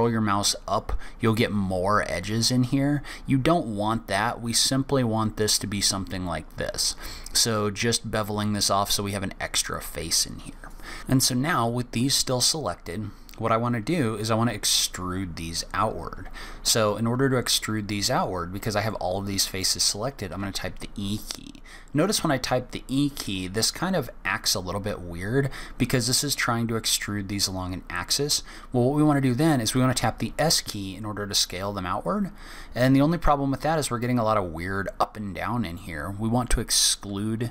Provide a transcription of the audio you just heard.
your mouse up, you'll get more edges in here. You don't want that. We simply want this to be something like this. So just beveling this off so we have an extra face in here. And so now with these still selected, what I want to do is I want to extrude these outward. So in order to extrude these outward, because I have all of these faces selected, I'm going to type the E key. Notice when I type the E key, this kind of acts a little bit weird because this is trying to extrude these along an axis. Well, what we want to do then is we want to tap the S key in order to scale them outward. And the only problem with that is we're getting a lot of weird up and down in here. We want to exclude